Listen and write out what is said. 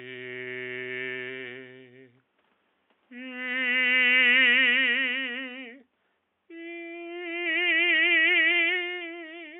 (no speech)